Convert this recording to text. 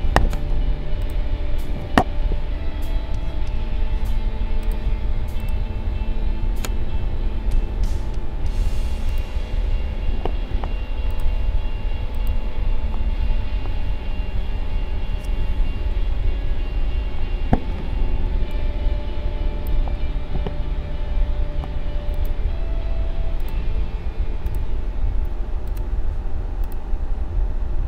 (no speech)